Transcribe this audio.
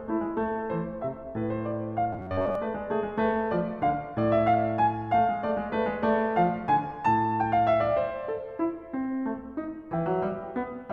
(no speech)